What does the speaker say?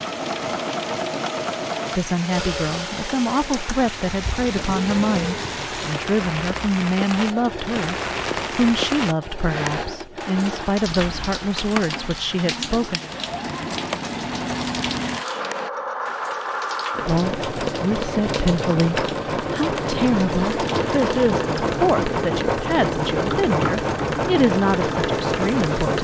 This unhappy girl had some awful threat that had preyed upon her mind, and driven her from the man who loved her, whom she loved perhaps, in spite of those heartless words which she had spoken. Oh, Ruth said pitifully, "How terrible! This is the 4th that you have had since you have been here. It is not of such extreme importance